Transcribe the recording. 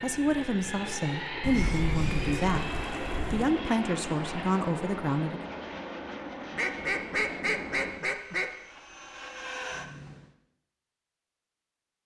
As he would have himself said, anything one could do that. The young planter's horse had gone over the ground at